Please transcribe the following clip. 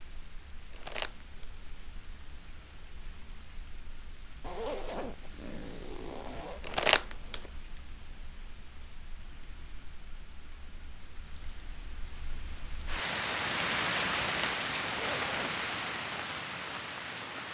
(no speech)